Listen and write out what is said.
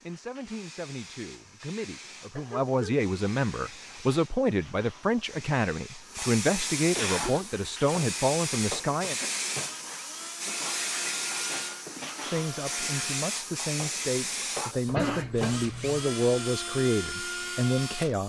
In 1772, a committee, of whom Lavoisier was a member, was appointed by the French Academy to investigate a report that a stone had fallen from the sky and things up into much the same state that they must have been before the world was created, and when chaos